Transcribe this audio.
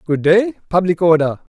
Good day, Public Order.